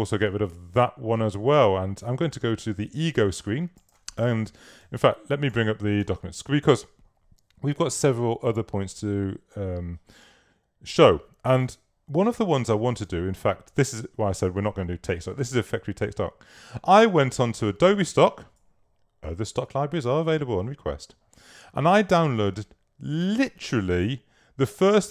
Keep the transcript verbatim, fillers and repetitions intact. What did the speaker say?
Also get rid of that one as well. And I'm going to go to the ego screen. And in fact, let me bring up the document screen because we've got several other points to um, show. And one of the ones I want to do, in fact, this is why I said we're not going to do take stock. This is effectively take stock. I went onto Adobe Stock. Other stock libraries are available on request. And I downloaded literally the first